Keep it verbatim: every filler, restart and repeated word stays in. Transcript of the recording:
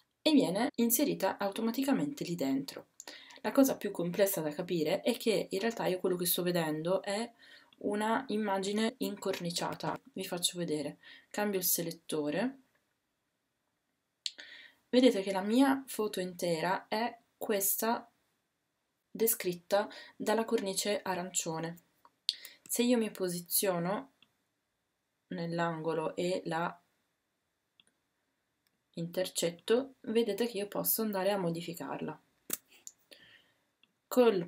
e viene inserita automaticamente lì dentro. La cosa più complessa da capire è che in realtà io quello che sto vedendo è una immagine incorniciata. Vi faccio vedere. Cambio il selettore. Vedete che la mia foto intera è questa descritta dalla cornice arancione. Se io mi posiziono nell'angolo e la intercetto, vedete che io posso andare a modificarla. Col